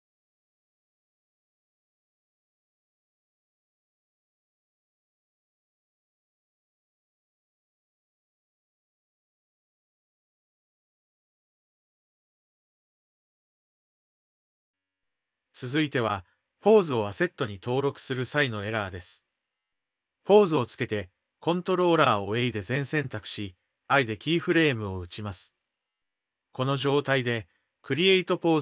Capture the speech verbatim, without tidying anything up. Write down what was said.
続いては、ポーズをアセットに登録する際のエラーです。ポーズをつけて、コントローラーを A で全選択し、I でキーフレームを打ちます。この状態で、クリエイトポーズ